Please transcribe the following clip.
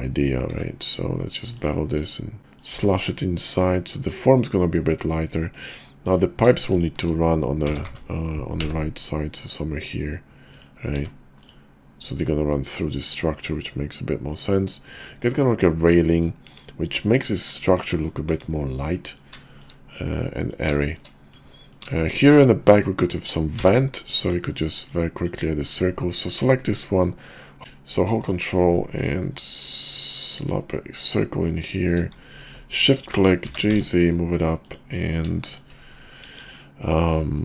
idea, right? So let's just bevel this and slush it inside. So the form's gonna be a bit lighter. Now the pipes will need to run on the right side, so somewhere here, right? So they're gonna run through this structure, which makes a bit more sense. Get kind of like a railing, which makes this structure look a bit more light and airy. Here in the back we could have some vent, so you could just very quickly add a circle. So select this one, so hold Control and slap a circle in here. Shift click, JZ, move it up, and